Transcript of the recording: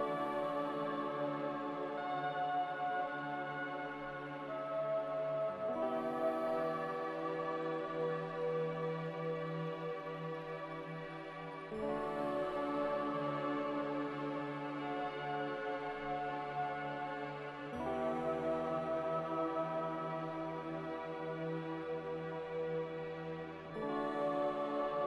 (no speech)